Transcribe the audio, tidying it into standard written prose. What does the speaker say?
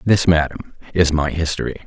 This, madam, is my history.